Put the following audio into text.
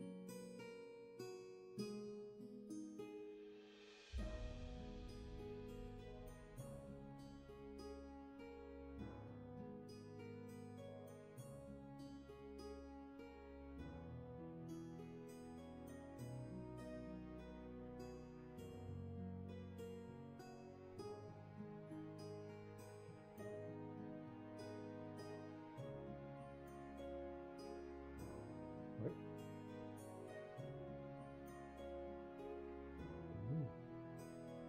Oui.